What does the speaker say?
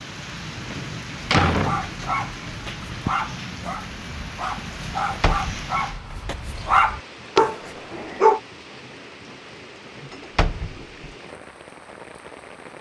(no speech)